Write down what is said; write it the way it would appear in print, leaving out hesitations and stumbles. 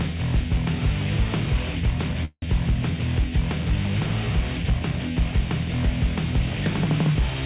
(no speech)